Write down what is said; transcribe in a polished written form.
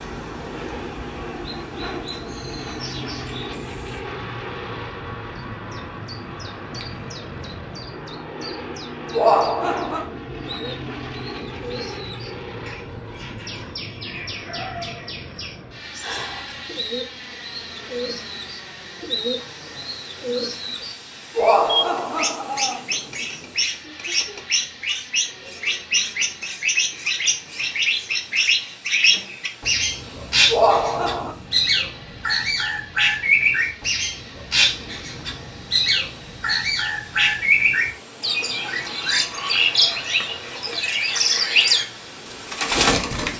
Boah. Boah. Boah.